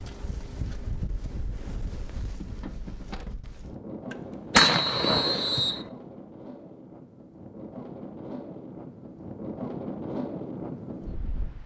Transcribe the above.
(no speech)